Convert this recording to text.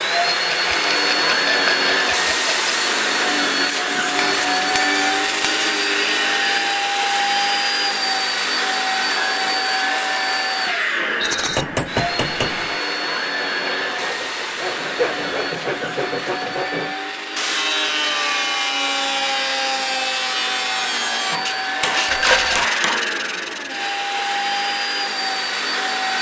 (no speech)